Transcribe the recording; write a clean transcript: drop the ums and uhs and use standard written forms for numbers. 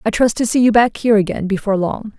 I trust to see you back here again before long.